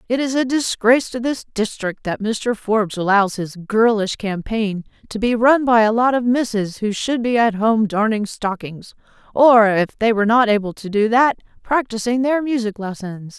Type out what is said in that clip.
It is a disgrace to this district that Mr. Forbes allows his girlish campaign to be run by a lot of misses who should be at home darning stockings, or, if they were not able to do that, practicing their music lessons.